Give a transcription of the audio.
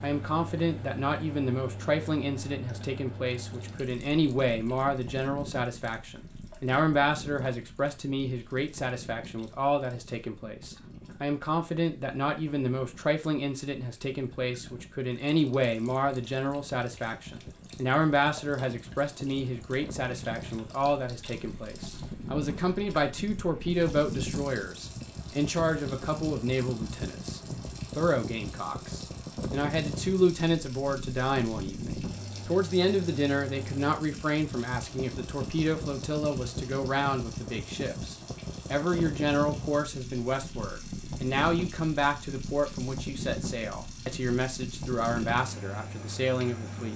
I am confident that not even the most trifling incident has taken place which could in any way mar the general satisfaction, and our ambassador has expressed to me his great satisfaction with all that has taken place. I am confident that not even the most trifling incident has taken place which could in any way mar the general satisfaction, and our ambassador has expressed to me his great satisfaction with all that has taken place. I was accompanied by 2 torpedo boat destroyers, in charge of a couple of naval lieutenants, thorough gamecocks, and I had 2 lieutenants aboard to dine one evening. Towards the end of the dinner, they could not refrain from asking if the torpedo flotilla was to go round with the big ships. Ever your general course has been westward, and now you come back to the port from which you set sail. To your message through our ambassador after the sailing of the fleet.